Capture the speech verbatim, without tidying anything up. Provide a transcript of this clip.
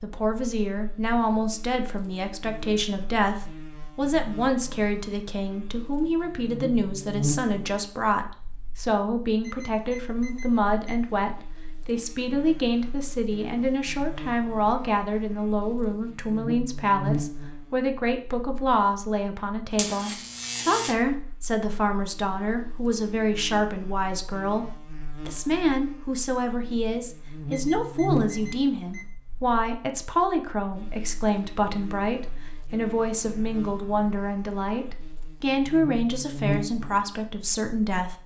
The poor vizir, now almost dead from the expectation of death, was at once carried to the king, to whom he repeated the news that his son had just brought. So, being protected from the mud and wet, they speedily gained the city and in a short time were all gathered in the low room of Tourmaline's palace, where the great book of laws lay upon a table. "Father," said the farmer's daughter, who was a very sharp and wise girl, "this man, whosoever he is, is no fool as you deem him." "Why, it's Polychrome!" exclaimed Button Bright, in a voice of mingled wonder and delight. He began to arrange his affairs in prospect of certain death.